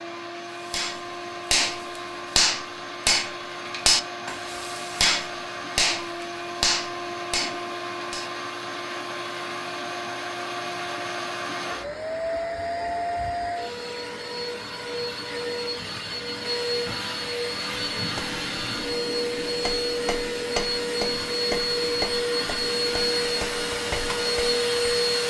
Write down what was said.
(no speech)